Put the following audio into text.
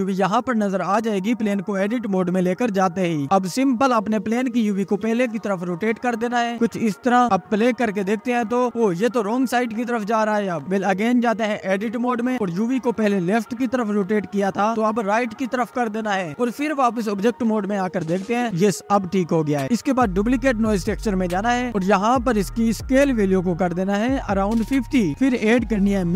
UV यहाँ पर नजर आ जाएगी प्लेन को एडिट मोड में लेकर जाते ही। अब सिंपल अपने प्लेन की यूवी को पहले की तरफ रोटेट कर देना है कुछ इस तरह। अब प्ले करके देखते हैं तो ये तो रॉन्ग साइड की तरफ जा रहा है। अब वेल अगेन जाते हैं एडिट मोड में और यूवी को पहले लेफ्ट की तरफ रोटेट किया था तो अब राइट की तरफ कर देना है और फिर वापस ऑब्जेक्ट मोड में आकर देखते हैं। यस अब ठीक हो गया है। इसके बाद डुप्लीकेट नॉइज टेक्सचर में जाना है और यहाँ पर इसकी स्केल वैल्यू को कर देना है अराउंड 50। फिर ऐड करनी है